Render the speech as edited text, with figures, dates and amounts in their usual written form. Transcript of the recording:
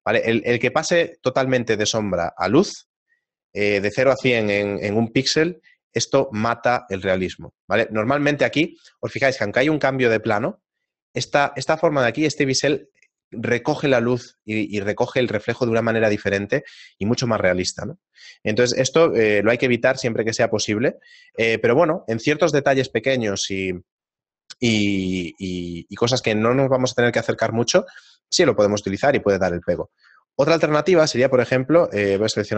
¿vale? El que pase totalmente de sombra a luz, de 0 a 100 en un píxel, esto mata el realismo, ¿vale? Normalmente aquí, os fijáis que aunque hay un cambio de plano, esta forma de aquí, este bisel, recoge la luz y recoge el reflejo de una manera diferente y mucho más realista, ¿no? Entonces, esto lo hay que evitar siempre que sea posible, pero bueno, en ciertos detalles pequeños y cosas que no nos vamos a tener que acercar mucho, sí lo podemos utilizar y puede dar el pego. Otra alternativa sería, por ejemplo, voy a seleccionar